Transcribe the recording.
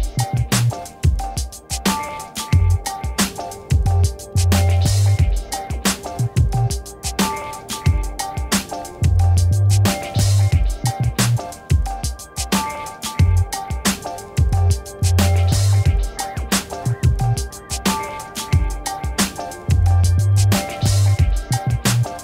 (no speech)